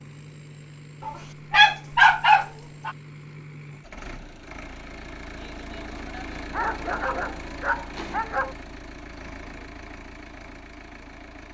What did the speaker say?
(no speech)